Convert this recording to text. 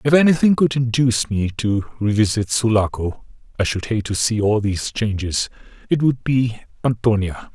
If anything could induce me to revisit Sulaco, I should hate to see all these changes. It would be Antonia.